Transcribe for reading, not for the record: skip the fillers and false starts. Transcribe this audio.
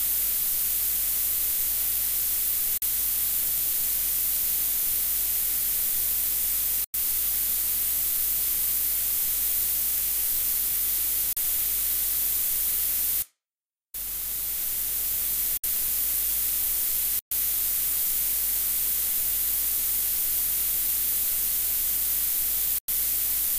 (no speech)